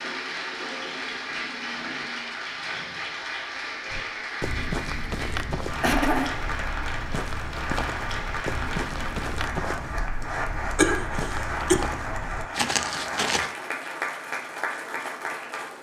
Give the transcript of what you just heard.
(no speech)